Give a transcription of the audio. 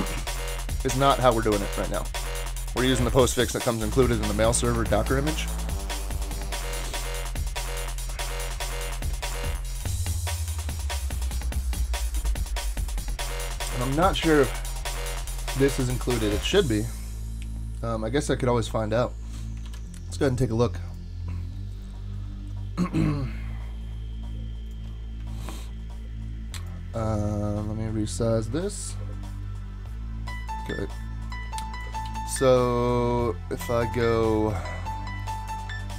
is not how we're doing it right now. We're using the postfix that comes included in the mail server Docker image. And I'm not sure if this is included. It should be. I guess I could always find out. Let's go ahead and take a look. Let me resize this. Okay. So if I go